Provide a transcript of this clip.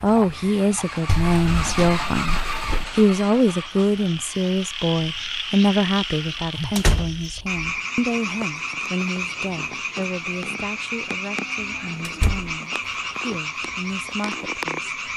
Oh, he is a good man, is Johann. He was always a good and serious boy, and never happy without a pencil in his hand. One day hence, when he is dead, there will be a statue erected in his honor, here, in this marketplace.